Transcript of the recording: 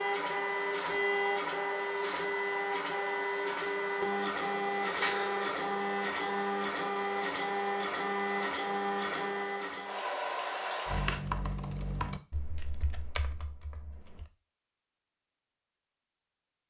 (no speech)